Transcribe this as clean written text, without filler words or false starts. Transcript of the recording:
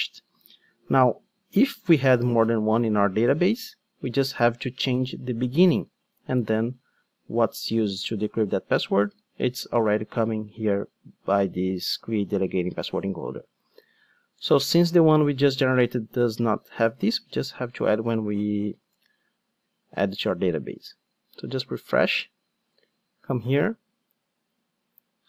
established. Now, if we had more than one in our database, we just have to change the beginning, and then what's used to decrypt that password, it's already coming here by this create delegating password encoder. So since the one we just generated does not have this, we just have to add when we add to our database. So just refresh, come here,